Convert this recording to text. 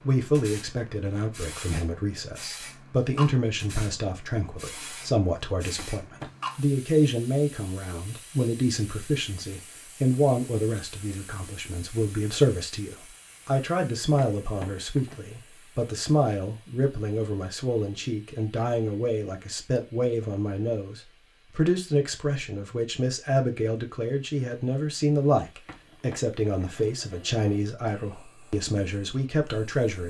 We fully expected an outbreak from him at recess, but the intermission passed off tranquilly, somewhat to our disappointment. The occasion may come round when a decent proficiency in one or the rest of these accomplishments will be of service to you. I tried to smile upon her sweetly, but the smile, rippling over my swollen cheek and dying away like a spent wave on my nose, produced an expression of which Miss Abigail declared she had never seen the like, excepting on the face of a Chinese idol. In these measures we kept our treasure